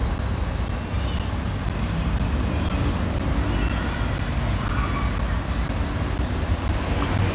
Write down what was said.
(no speech)